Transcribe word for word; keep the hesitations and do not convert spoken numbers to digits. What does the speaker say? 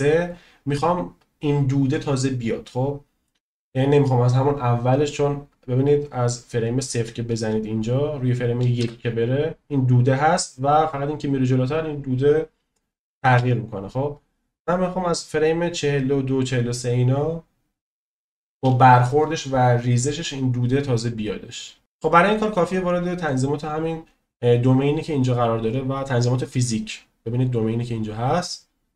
میخوام این دوده تازه بیاد. خب یعنی نمیخوام از همون اولش، چون ببینید از فریم صفر که بزنید اینجا روی فریم یک که بره این دوده هست و فقط این که میره جلوتر این دوده تغییر میکنه. خب من میخوام از فریم چهل و دو چهل و سه اینا با برخوردش و ریزشش این دوده تازه بیادش. خب برای این کار کافیه وارد تنظیمات همین دومینی که اینجا قرار داره و تنظیمات فیزیک. ببینید دومینی که اینجا هست